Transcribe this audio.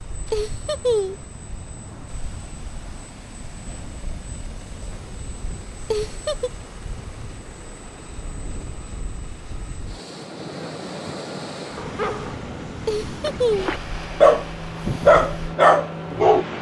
(no speech)